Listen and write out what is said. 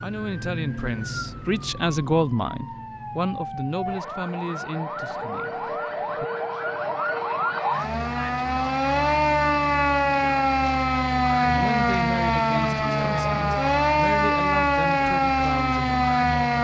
I know an Italian prince, rich as a gold mine, one of the noblest families in Tuscany. When they married against his consent, merely allowed them 30 crowns a month.